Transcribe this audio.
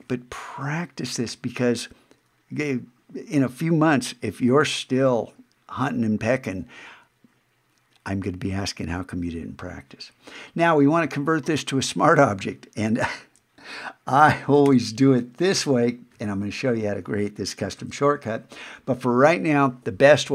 But practice this, because in a few months, if you're still hunting and pecking, I'm going to be asking, how come you didn't practice? Now, we want to convert this to a smart object, and I always do it this way, and I'm going to show you how to create this custom shortcut. But for right now, the best way